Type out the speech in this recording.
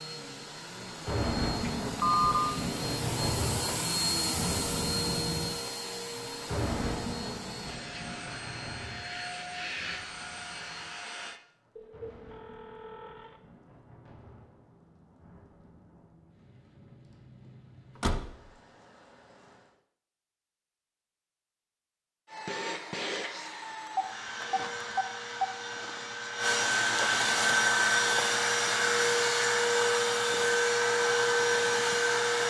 (no speech)